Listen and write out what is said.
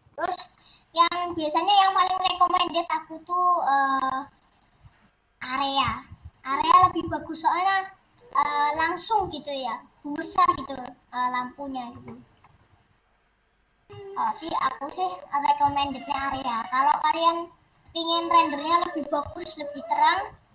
Terus yang biasanya yang paling recommended aku tuh area lebih bagus soalnya langsung gitu ya, besar gitu lampunya gitu. Aku sih recommendednya area. Kalau kalian ingin rendernya lebih bagus, lebih terang,